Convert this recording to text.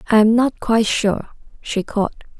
"I'm not quite sure," she called.